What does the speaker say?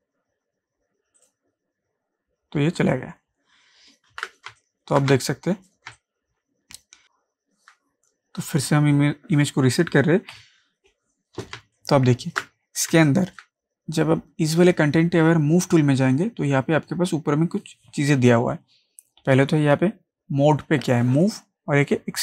तो ये चला गया। तो आप देख सकते हैं। तो फिर से हम इमेज को रीसेट कर रहे हैं। तो आप देखिए इसके अंदर जब आप इस वाले कंटेंट अवेयर मूव टूल में जाएंगे तो यहाँ पे आपके पास ऊपर में कुछ चीज़ें दिया हुआ है। पहले तो यहाँ पे मोड पे क्या है, मूव, और एक